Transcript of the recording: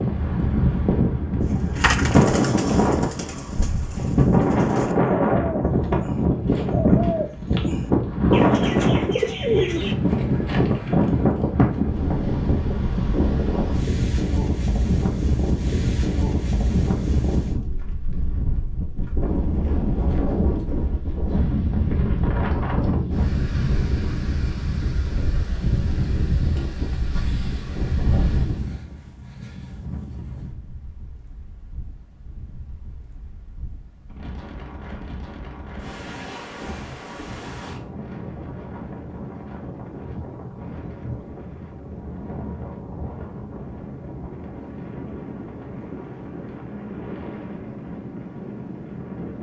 (no speech)